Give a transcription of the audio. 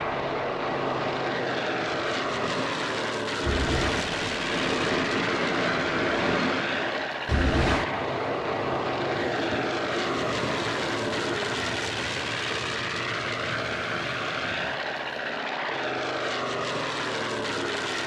(no speech)